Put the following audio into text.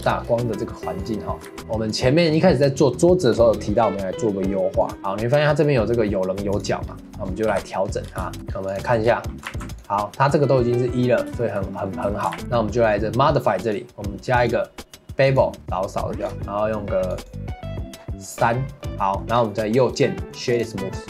打光的这个环境哈。我们前面一开始在做桌子的时候有提到，我们来做个优化。好，你会发现它这边有这个有棱有角嘛，那我们就来调整它。我们来看一下。好，它这个都已经是1了，所以很好。那我们就来这 modify 这里，我们加一个 bevel 老少的就好，然后用个3。好，然后我们再右键 shade smooth，